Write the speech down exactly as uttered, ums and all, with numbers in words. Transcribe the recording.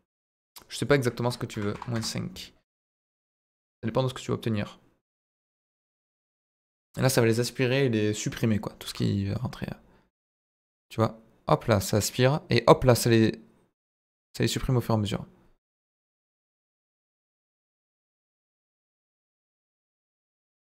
Je sais pas exactement ce que tu veux. Moins cinq. Ça dépend de ce que tu veux obtenir. Et là, ça va les aspirer et les supprimer, quoi. Tout ce qui va rentrer. Tu vois? Hop là, ça aspire. Et hop là, ça les, ça les supprime au fur et à mesure.